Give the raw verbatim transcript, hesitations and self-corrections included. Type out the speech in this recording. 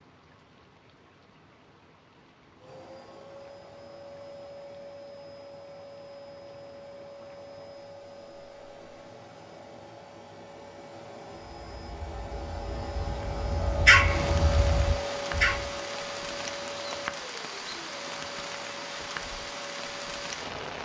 (no speech)